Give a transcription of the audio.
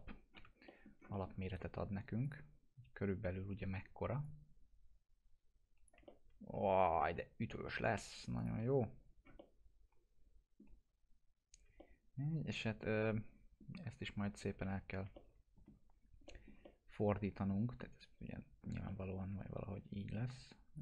alapméretet ad nekünk. Körülbelül ugye mekkora. Vaj, de ütős lesz, nagyon jó. És hát ezt is majd szépen el kell fordítanunk, tehát ez ugye nyilvánvalóan majd valahogy így lesz.